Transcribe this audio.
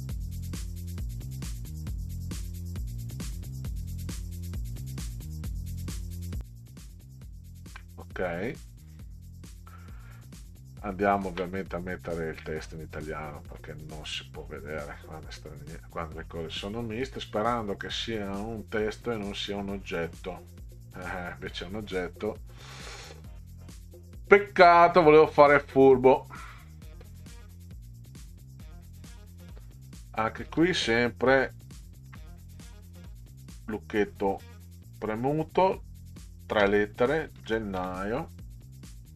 Ok, andiamo ovviamente a mettere il testo in italiano perché non si può vedere quando le cose sono miste, sperando che sia un testo e non sia un oggetto. Invece è un oggetto. Peccato, volevo fare furbo. Anche qui sempre lucchetto premuto, 3 lettere, gennaio.